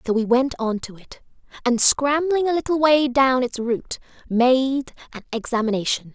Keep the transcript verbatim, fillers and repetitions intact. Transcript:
So we went on to it, and scrambling a little way down its route, made an examination.